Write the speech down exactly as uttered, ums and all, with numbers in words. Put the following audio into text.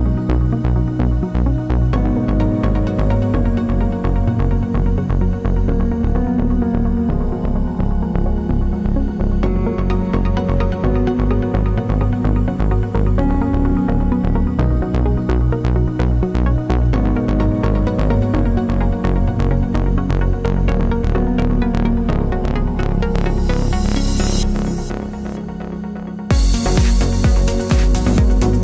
(no speech)